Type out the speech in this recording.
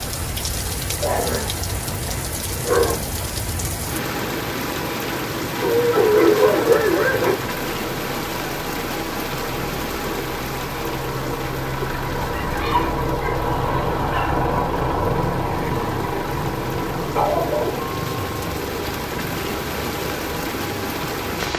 (no speech)